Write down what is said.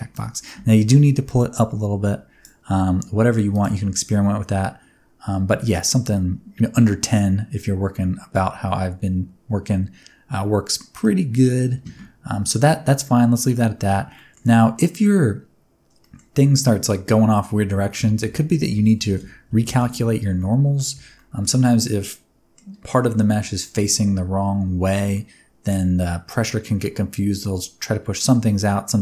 checkbox. Now you do need to pull it up a little bit. Whatever you want, you can experiment with that. But yeah, something under 10 if you're working about how I've been working works pretty good. So that's fine. Let's leave that at that. Now, if your thing starts like going off weird directions, it could be that you need to recalculate your normals. Sometimes if part of the mesh is facing the wrong way, then the pressure can get confused. They'll try to push some things out, some